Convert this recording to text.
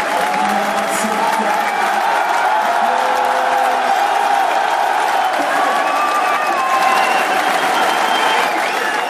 (no speech)